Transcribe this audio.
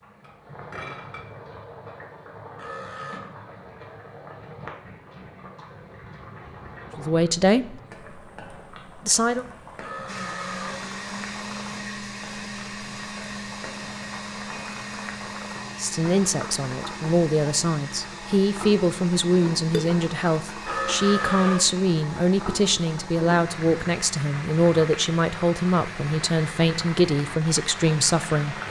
The way today. The side of still insects on it, on all the other sides. He, feeble from his wounds and his injured health, she calm and serene, only petitioning to be allowed to walk next to him in order that she might hold him up when he turned faint and giddy from his extreme suffering.